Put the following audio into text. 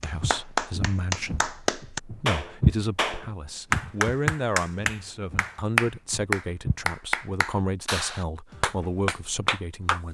house is a mansion. No, it is a palace, wherein there are many servants, 100 segregated traps where the comrades thus held, while the work of subjugating them went